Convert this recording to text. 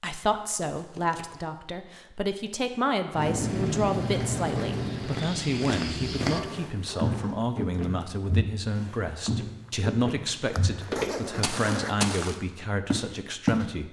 "I thought so," laughed the doctor, "but if you take my advice, you will draw the bit slightly." But as he went, he could not keep himself from arguing the matter within his own breast. She had not expected that her friend's anger would be carried to such extremity,